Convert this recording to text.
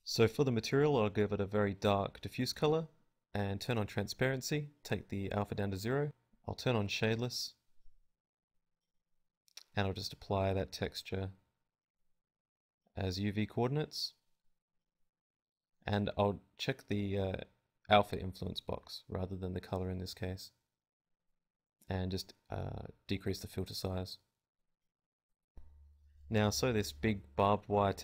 So for the material, I'll give it a very dark diffuse color and turn on transparency, take the alpha down to 0. I'll turn on shadeless and I'll just apply that texture as UV coordinates, and I'll check the alpha influence box rather than the color in this case, and just decrease the filter size. Now, so this big barbed wire